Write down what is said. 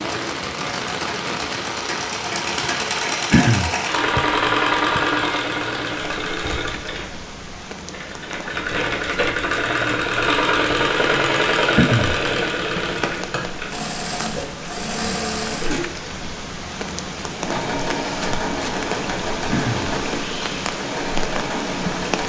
(no speech)